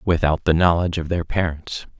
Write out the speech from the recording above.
without the knowledge of their parents.